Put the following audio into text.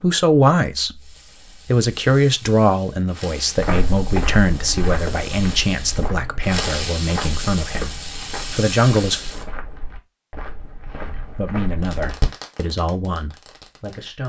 Who so wise?" There was a curious drawl in the voice that made Mowgli turn to see whether by any chance the Black Panther were making fun of him. For the jungle is but mean another. It is all one, like a stone.